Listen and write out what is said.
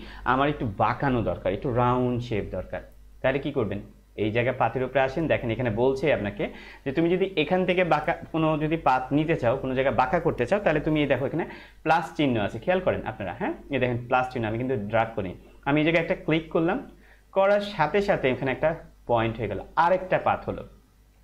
আমার একটু বাঁকানো দরকার, একটু রাউন্ড শেপ দরকার, তাহলে কি করবেন? এই জায়গায় পাতের উপরে আসেন, দেখেন এখানে বলছে আপনাকে যে তুমি যদি এখান থেকে বাঁকা কোনো যদি পাত নিতে চাও, কোনো জায়গায় বাঁকা করতে চাও, তাহলে তুমি এই দেখো এখানে প্লাস চিহ্ন আছে, খেয়াল করেন আপনারা। হ্যাঁ, এই দেখেন প্লাস চিহ্ন, আমি কিন্তু ড্র্যাগ করি, আমি এই জায়গায় একটা ক্লিক করলাম, করার সাথে সাথে এখানে একটা পয়েন্ট হয়ে গেল, আরেকটা পাত হলো।